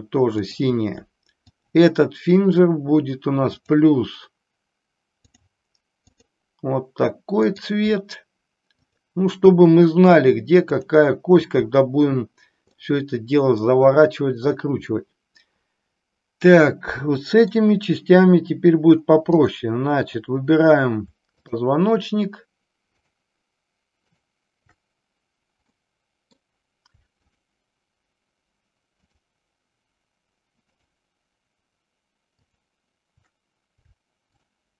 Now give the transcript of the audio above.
тоже синяя. Этот финджер будет у нас плюс вот такой цвет. Ну, чтобы мы знали, где какая кость, когда будем все это дело заворачивать, закручивать. Так, вот с этими частями теперь будет попроще. Значит, выбираем позвоночник.